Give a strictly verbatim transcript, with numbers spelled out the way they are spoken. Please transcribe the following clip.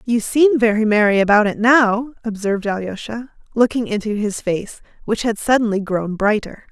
You seem very merry about it now, observed Alyosha, looking into his face, which had suddenly grown brighter.